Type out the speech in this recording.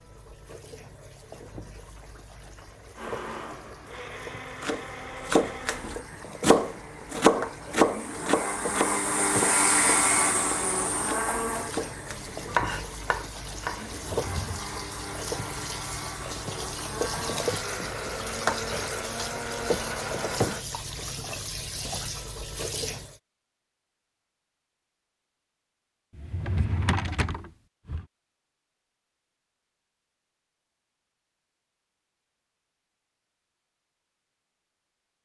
(no speech)